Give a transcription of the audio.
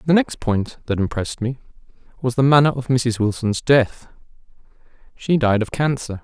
The next point that impressed me was the manner of Mrs. Wilson's death. She died of cancer.